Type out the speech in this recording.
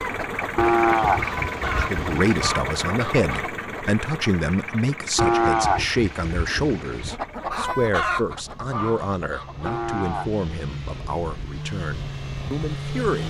The greatest of us on the head, and touching them make such heads shake on their shoulders. Swear first, on your honor, not to inform him of our return. Human fury.